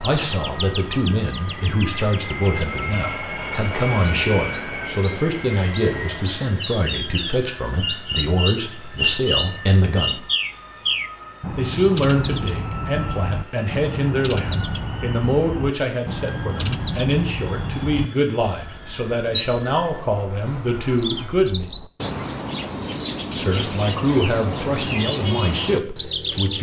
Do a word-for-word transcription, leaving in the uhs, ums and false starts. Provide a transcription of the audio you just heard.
I saw that the two men, in whose charge the boat had been left, had come on shore, so the first thing I did was to send Friday to fetch from it the oars, the sail, and the gun. They soon learned to dig, and plant, and hedge in their land, in the mode which I had set for them, and in short to lead good lives, so that I shall now call them the two good men. Sir, my crew have thrust me out of my ship, which